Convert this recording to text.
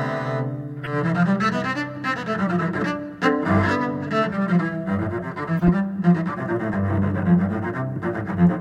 (no speech)